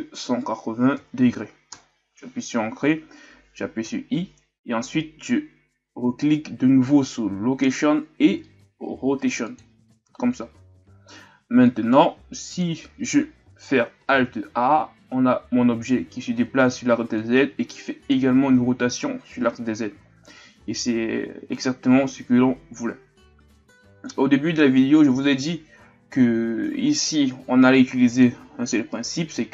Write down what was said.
180 degrés. J'appuie sur Entrée, j'appuie sur I et ensuite je reclique de nouveau sur Location et Rotation, comme ça. Maintenant, si je fais Alt A, on a mon objet qui se déplace sur l'axe des Z et qui fait également une rotation sur l'axe des Z. Et c'est exactement ce que l'on voulait. Au début de la vidéo, je vous ai dit que ici, on allait utiliser un seul principe, c'est